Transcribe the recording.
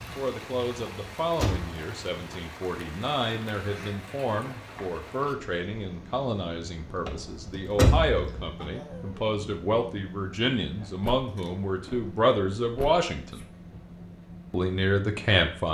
For the close of the following year, 1749, there had been formed, for fur trading and colonizing purposes, the Ohio Company, composed of wealthy Virginians, among whom were 2 brothers of Washington. Near the campfire.